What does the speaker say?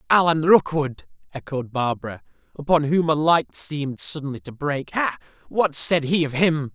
"Alan Rookwood," echoed Barbara, upon whom a light seemed suddenly to break. "Ha! What said he of him?"